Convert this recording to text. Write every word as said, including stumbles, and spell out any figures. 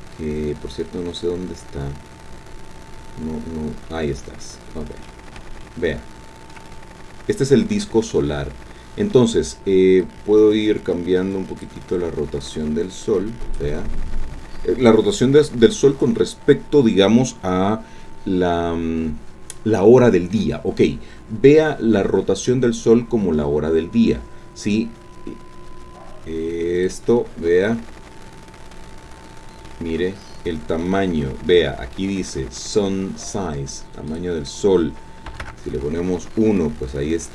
que por cierto no sé dónde está. No, no, ahí estás. Okay. Vea, este es el disco solar. Entonces eh, puedo ir cambiando un poquitito la rotación del Sol. Vea, la rotación de, del Sol con respecto, digamos, a la, la hora del día. Ok, vea la rotación del Sol como la hora del día. ¿Sí? Esto, vea, mire el tamaño, vea, aquí dice sun size, tamaño del Sol. Si le ponemos uno, pues ahí está.